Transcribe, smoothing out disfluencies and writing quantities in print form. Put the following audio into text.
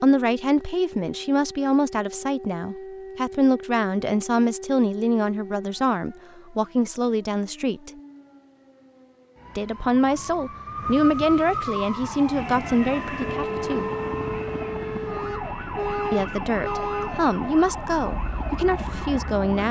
On the right-hand pavement. She must be almost out of sight now. Catherine looked round and saw Miss Tilney leaning on her brother's arm, walking slowly down the street. "Did, upon my soul. Knew him again directly, and he seemed to have got some very pretty cattle too." "Yeah, the dirt. Come, you must go. You cannot refuse going now.